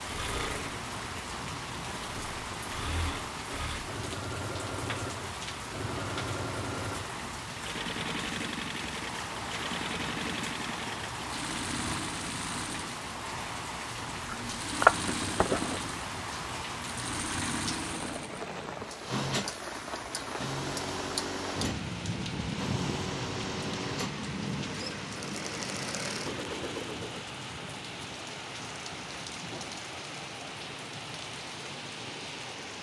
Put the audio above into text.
(no speech)